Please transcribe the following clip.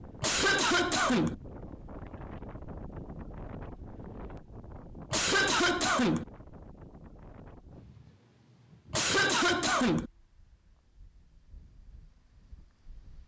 (no speech)